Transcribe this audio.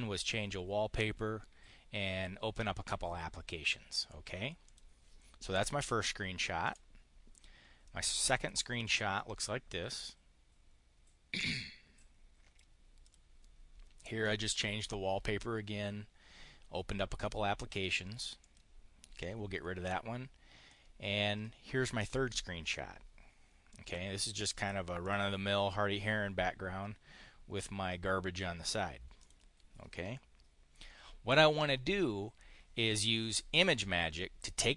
was change a wallpaper and open up a couple applications. Okay, so that's my first screenshot. My second screenshot looks like this. Here I just changed the wallpaper again, opened up a couple applications. Okay, we'll get rid of that one. And here's my third screenshot. Okay, this is just kind of a run-of-the-mill Hardy Heron background with my garbage on the side. Okay, what I want to do is use ImageMagick to take